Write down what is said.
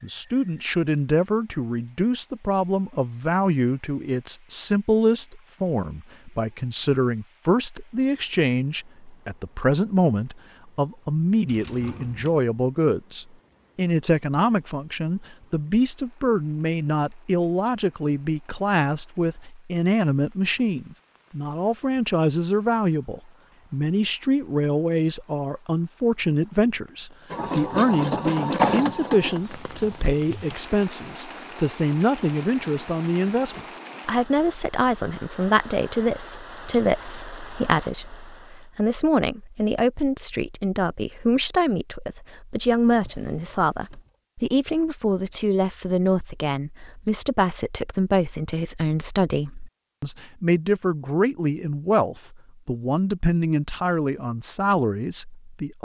The student should endeavor to reduce the problem of value to its simplest form by considering first the exchange, at the present moment, of immediately enjoyable goods. In its economic function, the beast of burden may not illogically be classed with inanimate machines. Not all franchises are valuable. Many street railways are unfortunate ventures, the earnings being insufficient to pay expenses, to say nothing of interest on the investment. I have never set eyes on him from that day to this, he added. And this morning, in the open street in Derby, whom should I meet with but young Merton and his father? The evening before the two left for the north again, Mr. Bassett took them both into his own study. May differ greatly in wealth, the one depending entirely on salaries, the